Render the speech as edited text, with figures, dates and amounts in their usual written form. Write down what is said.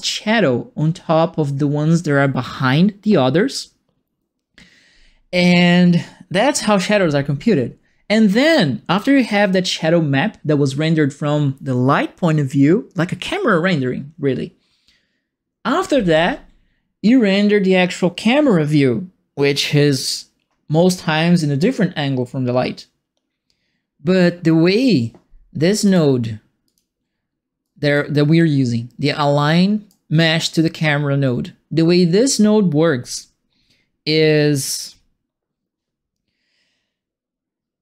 shadow on top of the ones that are behind the others. And that's how shadows are computed. And then after you have that shadow map that was rendered from the light point of view, like a camera rendering, really. After that, you render the actual camera view, which is most times in a different angle from the light. But the way this node that we're using, the align mesh to the camera node, the way this node works is